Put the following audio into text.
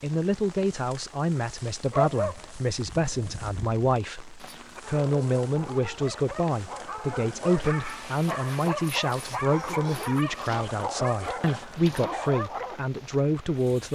In the little gatehouse I met Mr. Bradley, Mrs. Besant and my wife. Colonel Milman wished us goodbye. The gate opened and a mighty shout broke from the huge crowd outside. We got free and drove towards the